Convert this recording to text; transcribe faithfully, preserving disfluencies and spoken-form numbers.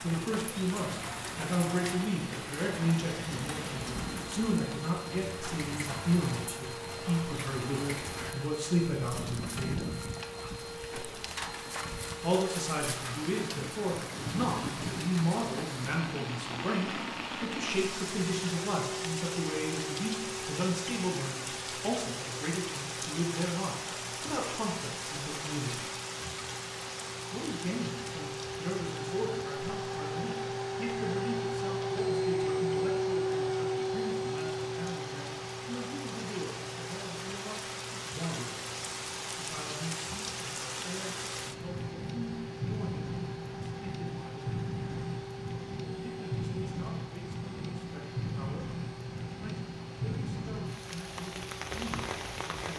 in the first few months, I found a great relief that direct injection of morphine. Soon I could not get to the feeling to eat with her good, and what sleep I got was in the table. All that society can do is, therefore, not to new models and manifoldness of brain, but to shape the conditions of life in such a way that the weak and unstable learners also have a greater chance to live their lives without conflict with the community. What is gained from nervous disorder are not our need, if the belief itself always gives our intellectual and experience of mass family to a good video of the head of the life value. If I was in sleep, air,